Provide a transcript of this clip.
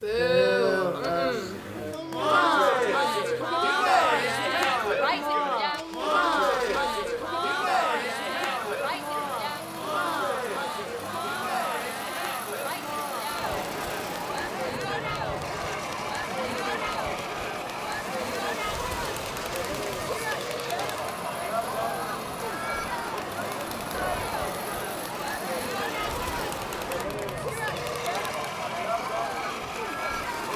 Boo.